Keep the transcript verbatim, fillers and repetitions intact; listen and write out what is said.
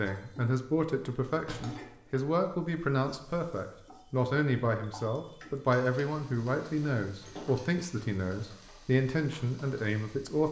and has brought it to perfection, his work will be pronounced perfect, not only by himself, but by everyone who rightly knows, or thinks that he knows, the intention and aim of its author.